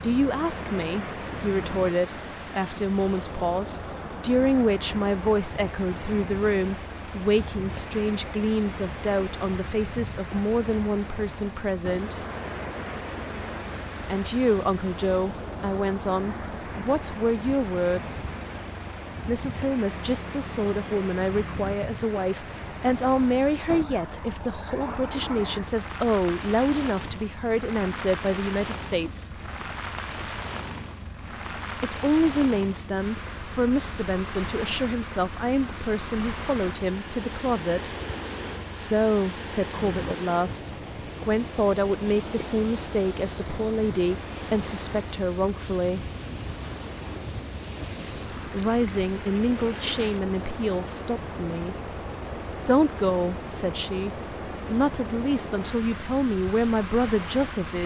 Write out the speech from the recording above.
"Do you ask me?" he retorted, after a moment's pause, during which my voice echoed through the room, waking strange gleams of doubt on the faces of more than one person present. "And you, Uncle Joe," I went on, "what were your words?" "Mrs. Hillmer's just the sort of woman I require as a wife, and I'll marry her yet if the whole British nation says 'Oh' loud enough to be heard and answered by the United States." It only remains, then, for Mr. Benson to assure himself I am the person who followed him to the closet. "So," said Corbett at last, "Gwen thought I would make the same mistake as the poor lady, and suspect her wrongfully." Rising in mingled shame and appeal, stopped me. "Don't go," said she. "Not at least until you tell me where my brother Joseph is."